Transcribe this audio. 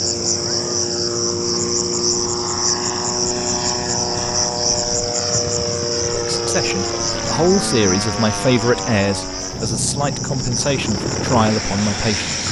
Succession, a whole series of my favourite airs, as a slight compensation for the trial upon my patience.